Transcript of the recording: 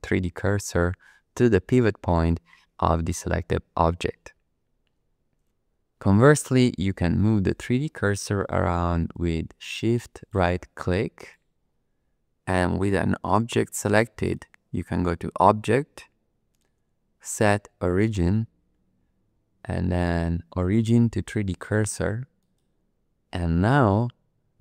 3D cursor to the pivot point of the selected object. Conversely, you can move the 3D cursor around with Shift right click, and with an object selected, you can go to Object, Set Origin, and then Origin to 3D cursor. And now